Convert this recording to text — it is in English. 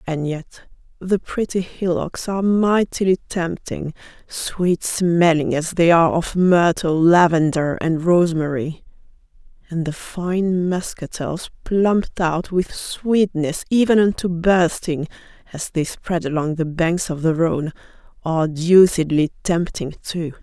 And yet the pretty hillocks are mightily tempting, sweet-smelling as they are of myrtle, lavender, and rosemary, and the fine muscatels plumped out with sweetness even unto bursting, as they spread along the banks of the Rhone, are deucedly tempting too.